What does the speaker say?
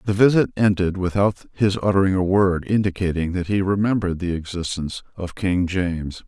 The visit ended without his uttering a word, indicating that he remembered the existence of King James.